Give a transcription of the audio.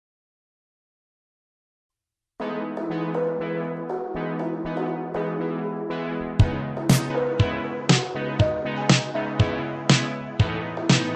(no speech)